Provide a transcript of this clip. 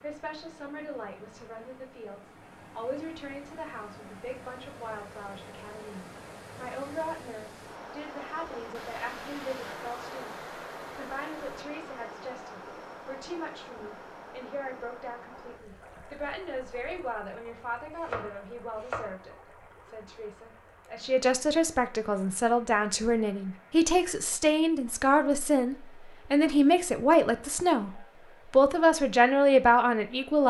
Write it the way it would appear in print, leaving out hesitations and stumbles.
Her special summer delight was to run through the fields, always returning to the house with a big bunch of wildflowers for Catalina. My overwrought nurse, due to the happenings of that afternoon visit to Bell Street, combined with what Teresa had suggested, were too much for me, and here I broke down completely. The Breton knows very well that when your father got rid of him, he well deserved it, said Teresa, as she adjusted her spectacles and settled down to her knitting. He takes it stained and scarred with sin, and then he makes it white like the snow. Both of us were generally about on an equal